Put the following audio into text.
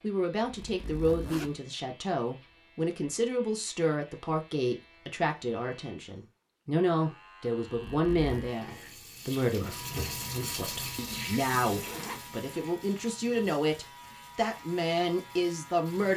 We were about to take the road leading to the chateau when a considerable stir at the park gate attracted our attention. No, there was but one man there, the murderer, on foot. Now, but if it will interest you to know it, that man is the murderer.